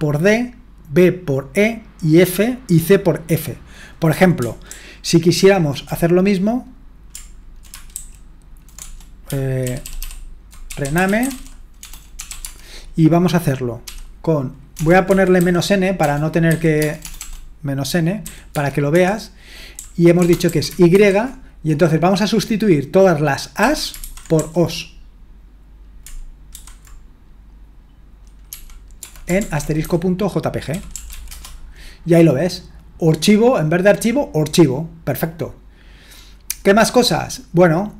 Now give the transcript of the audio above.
por D, B por E y F y C por F. Por ejemplo, si quisiéramos hacer lo mismo, rename, y vamos a hacerlo con, voy a ponerle -n para no tener que, -n, para que lo veas, y hemos dicho que es Y, y entonces vamos a sustituir todas las As por Os en asterisco.jpg, y ahí lo ves, archivo, en vez de archivo, archivo, perfecto. ¿Qué más cosas? Bueno,